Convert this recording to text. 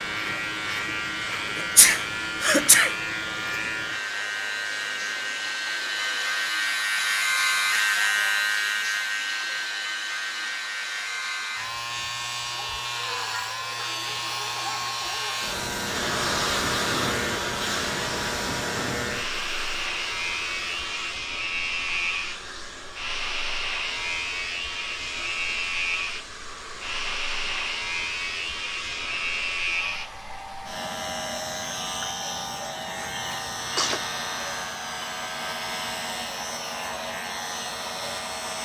(no speech)